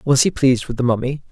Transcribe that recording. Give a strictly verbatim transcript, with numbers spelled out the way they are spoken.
Was he pleased with the mummy?